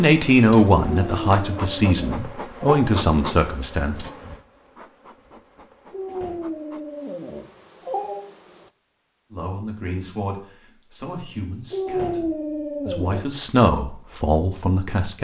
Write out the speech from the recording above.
In 1801, at the height of the season, owing to some circumstance, low on the greensward, saw a human skeleton, as white as snow, fall from the cascade.